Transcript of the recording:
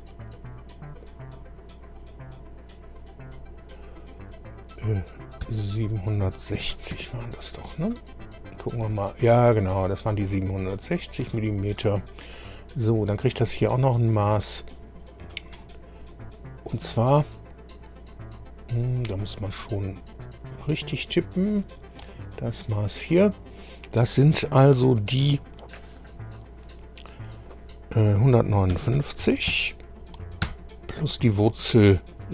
760 waren das doch, ne? Gucken wir mal. Ja, genau, das waren die 760 mm. So, dann kriegt das hier auch noch ein Maß. Und zwar, da muss man schon richtig tippen. Das Maß hier. Das sind also die 159 plus die Wurzel